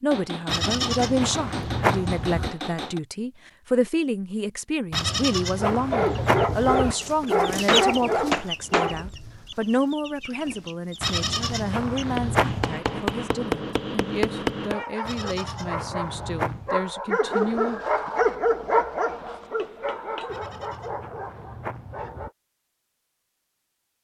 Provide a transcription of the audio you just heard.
Nobody, however, would have been shocked had he neglected that duty, for the feeling he experienced really was a longing stronger and a little more complex, no doubt, but no more reprehensible in its nature than a hungry man's appetite for his dinner. And yet, though every life might seem still, there is a continual